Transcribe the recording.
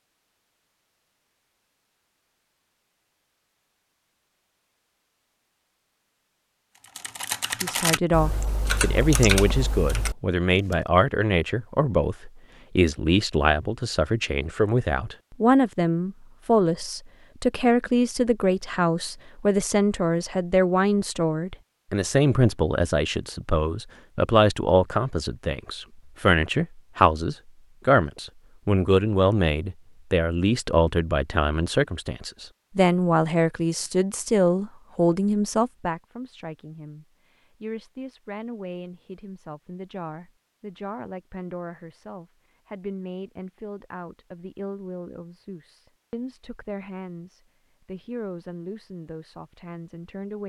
He started off. That everything which is good, whether made by art or nature, or both, is least liable to suffer change from without. One of them, Pholus, took Heracles to the great house where the centaurs had their wine stored. And the same principle, as I should suppose, applies to all composite things. Furniture, houses, garments. When good and well made, they are least altered by time and circumstances. Then, while Heracles stood still, holding himself back from striking him, Eurystheus ran away and hid himself in the jar. The jar, like Pandora herself, had been made and filled out of the ill will of Zeus. Winds took their hands. The heroes unloosened those soft hands and turned away